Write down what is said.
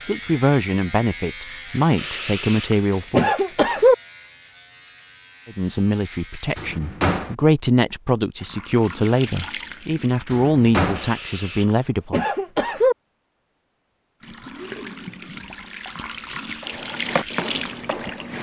Which reversion and benefit might take a material form. And military protection. A greater net product is secured to labour, even after all needful taxes have been levied upon it.